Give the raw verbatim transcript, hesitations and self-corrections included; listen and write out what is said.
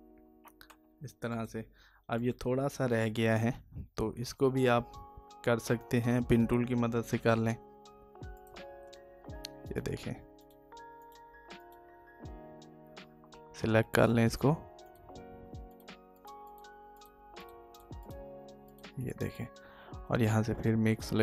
इस तरह से। अब ये थोड़ा सा रह गया है तो इसको भी आप कर सकते हैं, पिन टूल की मदद से कर लें। ये देखें, सिलेक्ट कर लें इसको। ये देखें और यहाँ से फिर मिक्स